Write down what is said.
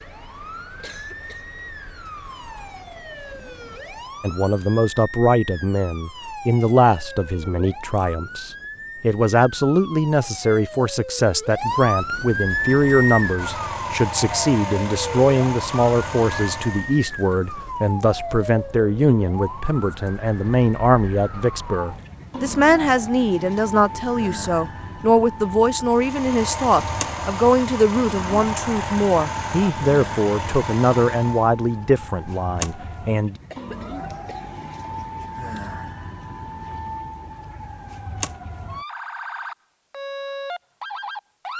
and one of the most upright of men in the last of his many triumphs. It was absolutely necessary for success that Grant, with inferior numbers, should succeed in destroying the smaller forces to the eastward and thus prevent their union with Pemberton and the main army at Vicksburg. This man has need, and does not tell you so, nor with the voice, nor even in his thought, of going to the root of one truth more. He therefore took another and widely different line, and